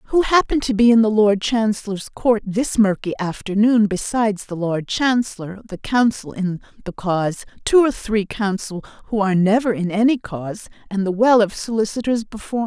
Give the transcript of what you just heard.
who happened to be in the Lord Chancellor's court this murky afternoon, besides the Lord Chancellor, the counsel in the cause, 2 or 3 counsel who are never in any cause, and the well of solicitors before